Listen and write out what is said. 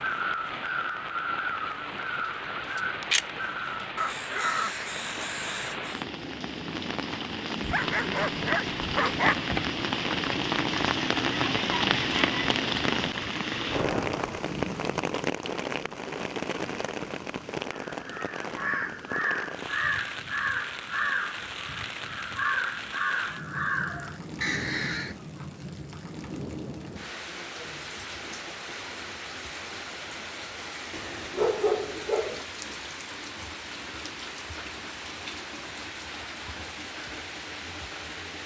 (no speech)